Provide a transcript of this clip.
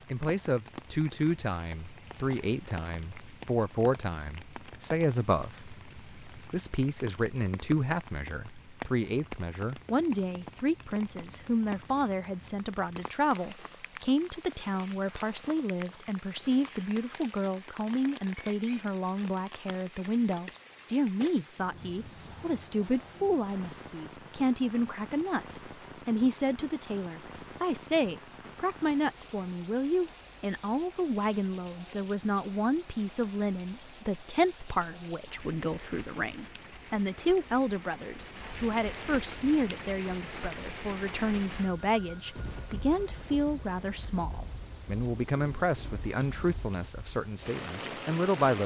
In place of 2-2 time, 3-8 time, 4-4 time, say as above. This piece is written in 2/2 measure, 3/8 measure. One day 3 princes, whom their father had sent abroad to travel, came to the town where Parsley lived and perceived the beautiful girl combing and plaiting her long black hair at the window. "Dear me," thought he, "what a stupid fool I must be, can't even crack a nut." And he said to the tailor, "I say, crack my nuts for me, will you?" In all the wagon loads there was not one piece of linen, the 10th part of which would go through the ring. And the 2 elder brothers, who had at first sneered at their youngest brother for returning with no baggage, began to feel rather small. Men will become impressed with the untruthfulness of certain statements, and little by little